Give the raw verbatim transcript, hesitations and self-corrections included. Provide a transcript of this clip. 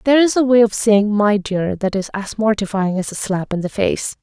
There is a way of saying my dear that is as mortifying as a slap in the face.